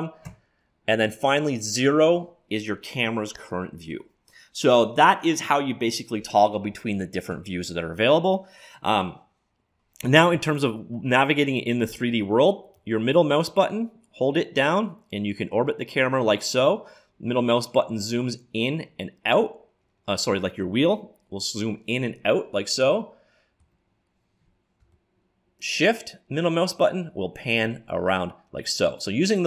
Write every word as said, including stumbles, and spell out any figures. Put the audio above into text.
And then finally, zero is your camera's current view. So that is how you basically toggle between the different views that are available. Um, now, in terms of navigating in the three D world, your middle mouse button, hold it down, and you can orbit the camera like so. Middle mouse button zooms in and out. Uh, sorry, like your wheel will zoom in and out like so. Shift, middle mouse button will pan around like so. So using